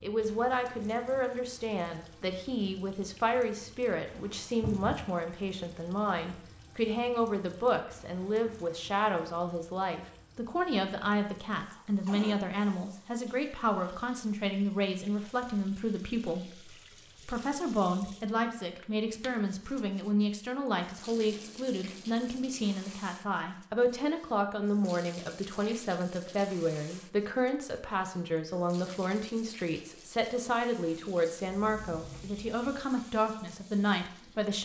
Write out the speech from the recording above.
It was what I could never understand, that he, with his fiery spirit, which seemed much more impatient than mine, could hang over the books and live with shadows all his life. The cornea of the eye of the cat, and of many other animals, has a great power of concentrating the rays and reflecting them through the pupil. Professor Bonn, at Leipzig, made experiments proving that when the external light is wholly excluded, none can be seen in the cat's eye. About 10 o'clock on the morning of the 27th of February, the currents of passengers along the Florentine streets set decidedly towards San Marco, that he overcometh darkness of the night by the